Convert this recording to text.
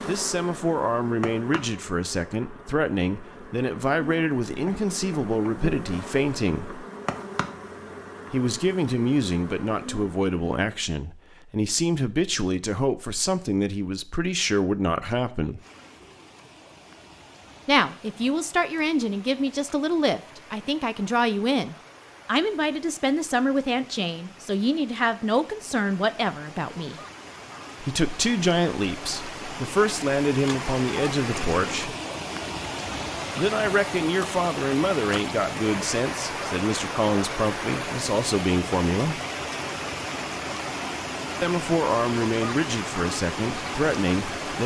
This semaphore arm remained rigid for a second, threatening, then it vibrated with inconceivable rapidity, fainting. He was given to musing, but not to avoidable action, and he seemed habitually to hope for something that he was pretty sure would not happen. Now, if you will start your engine and give me just a little lift, I think I can draw you in. I'm invited to spend the summer with Aunt Jane, so you need to have no concern whatever about me. He took 2 giant leaps. The first landed him upon the edge of the porch. "Then I reckon your father and mother ain't got good sense," said Mr. Collins promptly, this also being formula. The semaphore arm remained rigid for a second, threatening,